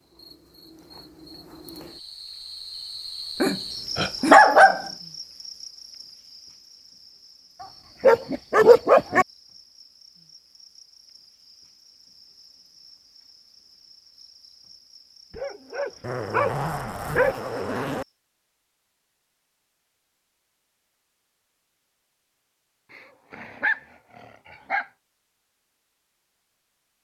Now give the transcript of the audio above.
(no speech)